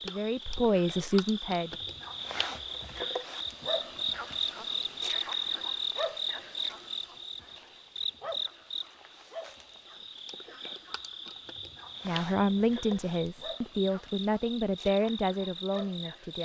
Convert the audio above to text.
The very poise of Susan's head. Now her arm linked into his, field with nothing but a barren desert of loneliness to do.